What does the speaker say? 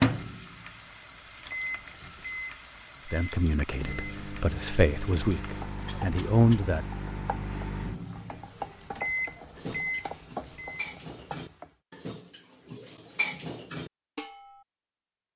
Then communicated, but his faith was weak, and he owned that